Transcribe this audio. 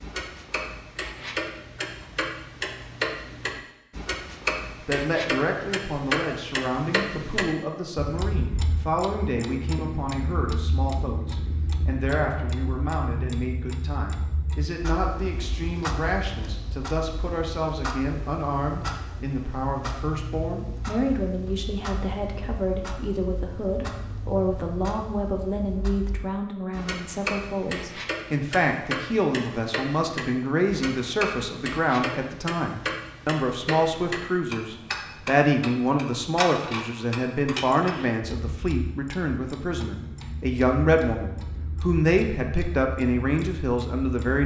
that met directly upon the ledge surrounding the pool of the submarine. The following day we came upon a herd of small boats, and thereafter we were mounted and made good time. Is it not the extreme of rashness to thus put ourselves again unarmed in the power of the firstborn? Married women usually have the head covered either with a hood or with a long web of linen wreathed round and round in several folds. In fact, the keel of the vessel must have been grazing the surface of the ground at the time. A number of small swift cruisers. That evening one of the smaller cruisers that had been far in advance of the fleet returned with a prisoner, a young red woman, whom they had picked up in a range of hills under the very